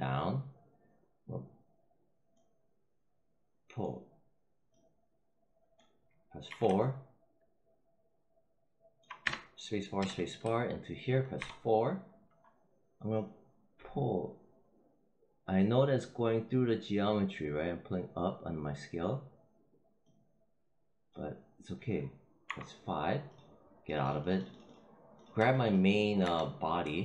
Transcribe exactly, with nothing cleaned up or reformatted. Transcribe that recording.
down, pull, press four, space bar, space bar into here, press four. I'm going to pull. I know that's going through the geometry, right? I'm pulling up on my scale, but it's okay. Press five, get out of it. Grab my main uh, body.